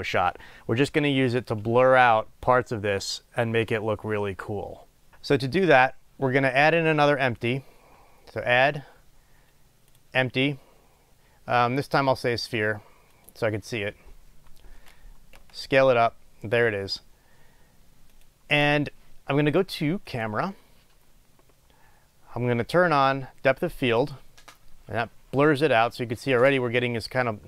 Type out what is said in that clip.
shot. We're just going to use it to blur out parts of this and make it look really cool. So to do that, we're going to add in another empty. So add empty. This time I'll say sphere so I can see it. Scale it up. There it is. And I'm going to go to camera. I'm going to turn on depth of field, and that blurs it out, so you can see already we're getting this kind of